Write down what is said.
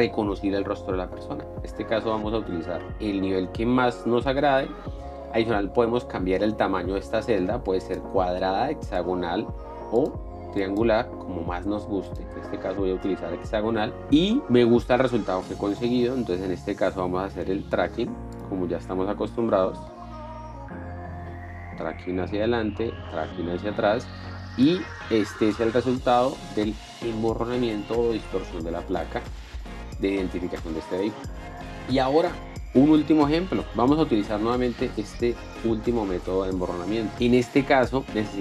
reconocible el rostro de la persona. En este caso vamos a utilizar el nivel que más nos agrade. Adicional, podemos cambiar el tamaño de esta celda, puede ser cuadrada, hexagonal o triangular, como más nos guste. En este caso voy a utilizar hexagonal y me gusta el resultado que he conseguido, entonces en este caso vamos a hacer el tracking como ya estamos acostumbrados. Tracking hacia adelante, tracking hacia atrás, y este es el resultado del emborronamiento o distorsión de la placa de identificación de este vehículo. Y ahora un último ejemplo, vamos a utilizar nuevamente este último método de emborronamiento. En este caso necesitamos